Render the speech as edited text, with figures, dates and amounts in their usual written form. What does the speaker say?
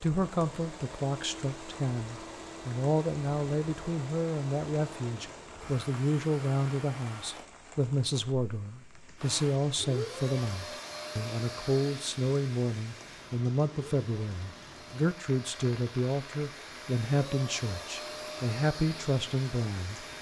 To her comfort, the clock struck 10, and all that now lay between her and that refuge was the usual round of the house with Mrs. Wardour, to see all safe for the night. On a cold, snowy morning in the month of February, Gertrude stood at the altar in Hampton Church, a happy, trusting bride,